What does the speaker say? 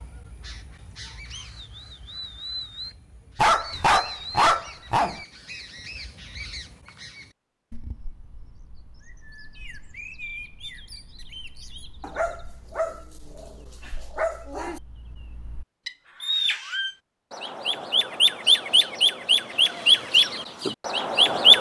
(no speech)